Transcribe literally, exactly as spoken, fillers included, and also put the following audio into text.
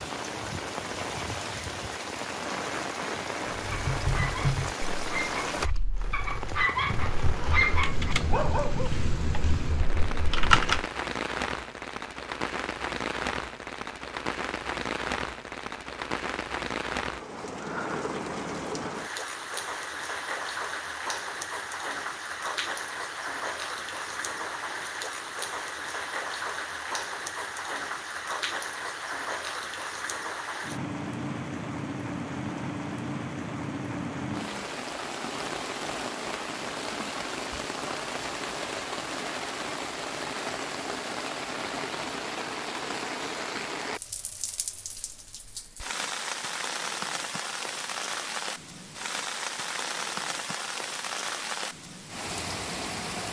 (no speech)